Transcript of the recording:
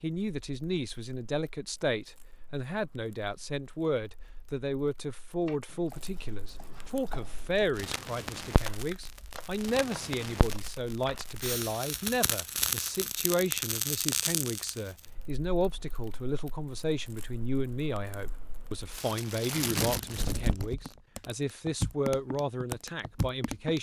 He knew that his niece was in a delicate state, and had no doubt sent word that they were to forward full particulars. "Talk of fairies," cried Mr. Kenwigs. "I never see anybody so light to be alive, never. The situation of Mrs. Kenwigs, sir, is no obstacle to a little conversation between you and me, I hope." "It was a fine baby," remarked Mr. Kenwigs, as if this were rather an attack by implication